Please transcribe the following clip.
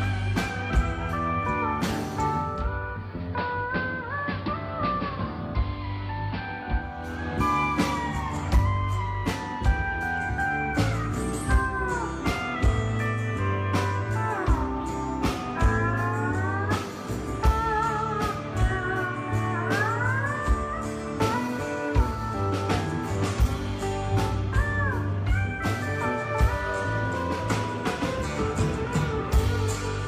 (no speech)